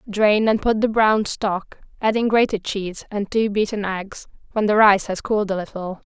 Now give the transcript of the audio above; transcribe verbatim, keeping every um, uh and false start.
Drain and put the brown stock, adding grated cheese and two beaten eggs, when the rice has cooled a little.